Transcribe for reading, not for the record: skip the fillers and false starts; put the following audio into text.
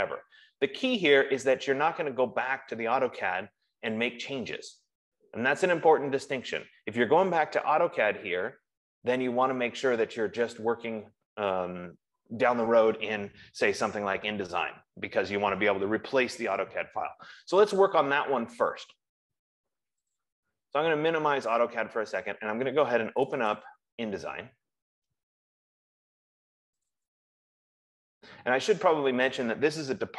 ever. The key here is that you're not going to go back to the AutoCAD and make changes. And that's an important distinction. If you're going back to AutoCAD here, then you want to make sure that you're just working down the road in, say, something like InDesign, because you want to be able to replace the AutoCAD file. So let's work on that one first. So I'm going to minimize AutoCAD for a second, and I'm going to go ahead and open up InDesign. And I should probably mention that this is a department